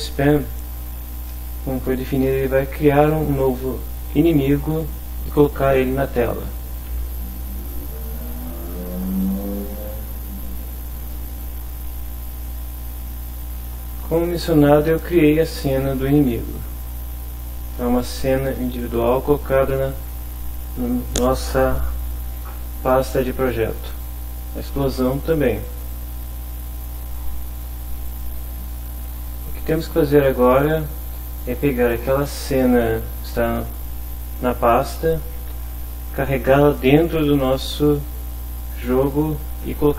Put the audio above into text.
spam, como foi definido, ele vai criar um novo inimigo e colocar ele na tela. Como mencionado, eu criei a cena do inimigo. É uma cena individual colocada na nossa pasta de projeto. A explosão também. O que temos que fazer agora é pegar aquela cena que está na pasta, carregá-la dentro do nosso jogo e colocar